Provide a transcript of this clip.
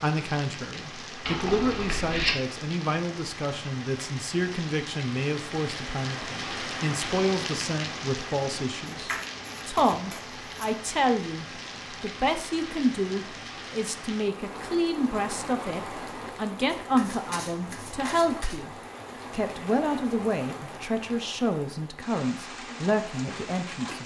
On the contrary, it deliberately sidetracks any vital discussion that sincere conviction may have forced upon it, and spoils the scent with false issues. Tom, I tell you, the best you can do is to make a clean breast of it and get Uncle Adam to help you. Kept well out of the way of treacherous shoals and currents lurking at the entrance